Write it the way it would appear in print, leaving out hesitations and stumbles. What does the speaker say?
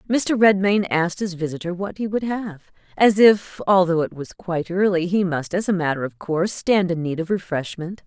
Mr. Redmain asked his visitor what he would have, as if, although it was quite early, he must, as a matter of course, stand in need of refreshment.